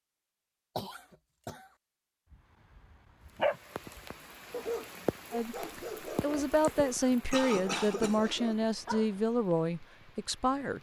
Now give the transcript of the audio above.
It was about that same period that the Marchioness de Villeroy expired.